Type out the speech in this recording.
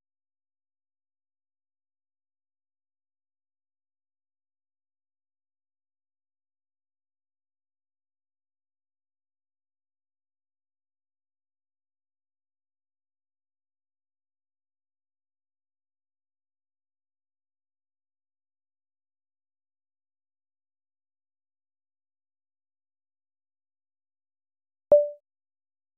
(no speech)